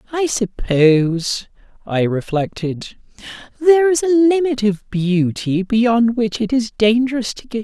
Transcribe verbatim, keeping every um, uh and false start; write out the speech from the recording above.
I suppose, I reflected, there is a limit of beauty beyond which it is dangerous to get